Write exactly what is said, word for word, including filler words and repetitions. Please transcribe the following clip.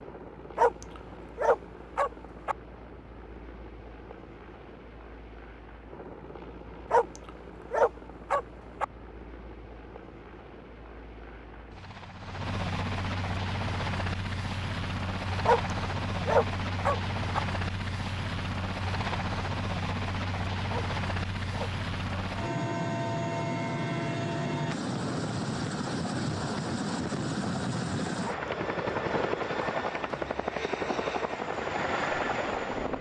(no speech)